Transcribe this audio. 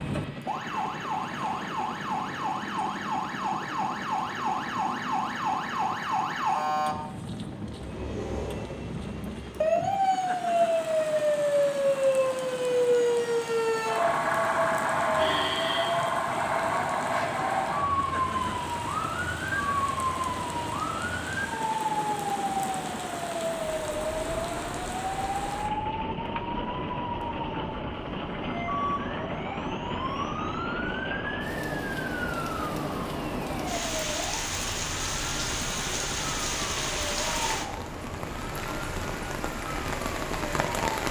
(no speech)